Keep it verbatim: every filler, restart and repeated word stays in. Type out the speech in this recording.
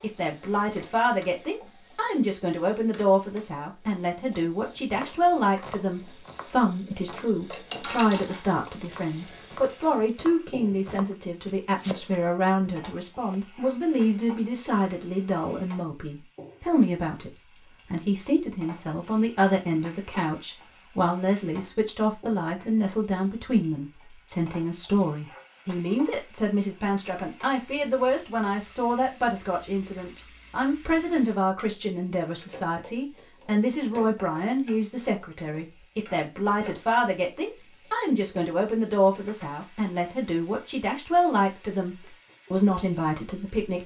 If their blighted father gets in, I'm just going to open the door for the sow and let her do what she dashed well likes to them. Some, it is true, tried at the start to be friends, but Florrie, too keenly sensitive to the atmosphere around her to respond, was believed to be decidedly dull and mopey. Tell me about it. And he seated himself on the other end of the couch, while Leslie switched off the light and nestled down between them, scenting a story. He means it, said Missus Panstreppon. I feared the worst when I saw that butterscotch incident. I'm president of our Christian Endeavour Society, and this is Roy Bryan, he's the secretary. If their blighted father gets in, I'm just going to open the door for the sow and let her do what she dashed well likes to them. Was not invited to the picnic,